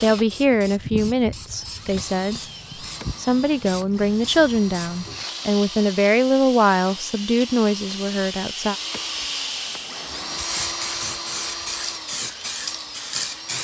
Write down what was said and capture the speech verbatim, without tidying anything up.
"They'll be here in a few minutes," they said. "Somebody go and bring the children down," and within a very little while subdued noises were heard outside.